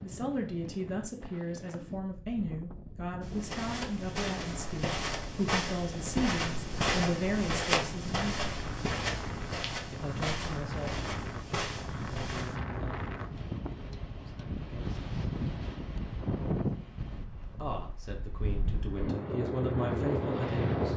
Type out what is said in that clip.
The solar deity thus appears as a form of Anu, god of the sky and of the atmosphere, who controls the seasons and the various forces in nature. Okay, nice one. "Ah," said the Queen to De Winter, "he is one of my faithful adherents.